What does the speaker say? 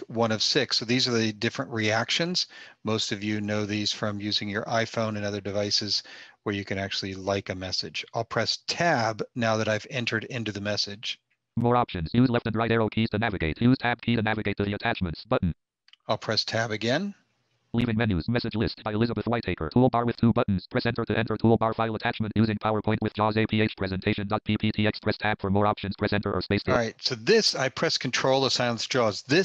1 of 6. So these are the different reactions. Most of you know these from using your iPhone and other devices where you can actually like a message. I'll press Tab now that I've entered into the message. More options. Use left and right arrow keys to navigate. Use Tab key to navigate to the attachments button. I'll press Tab again. Leaving menus. Message list by Elizabeth Whitaker. Toolbar with 2 buttons. Press Enter to enter toolbar file attachment using PowerPoint with JAWS APH presentation.pptx. Press Tab for more options. Press Enter or space. All right. So this, I press Control to silence JAWS. This